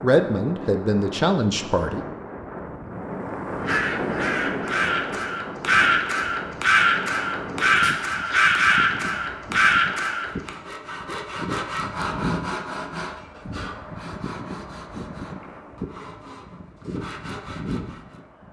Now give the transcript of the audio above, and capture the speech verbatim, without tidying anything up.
Redmond had been the challenged party.